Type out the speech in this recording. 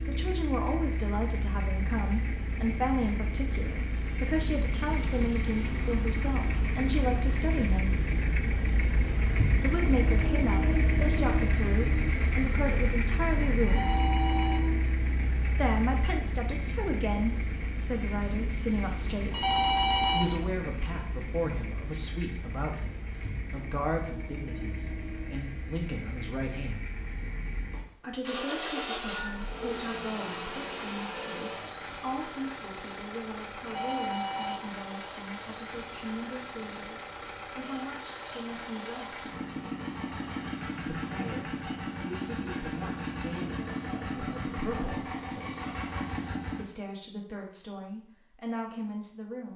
The children were always delighted to have him come, and Fanny in particular, because she had a talent for mimicking people herself, and she liked to study him. The woodmaker came out, fished out the clue, and declared it was entirely ruined. "There, my pen stubbed its toe again," said the writer, sitting up straight. He was aware of a path before him, of a suite about him, of guards and dignities, and Lincoln on his right hand. Uttered a thirsty equivalent, which our dolls perfectly not to. All sensible people realized how little Miss Madison Bernstein had to face tremendous dangers, and how much she must need rest. "But, sire, your city could not sustain itself without the purple," said a second. The stairs to the third story, and now came into the room.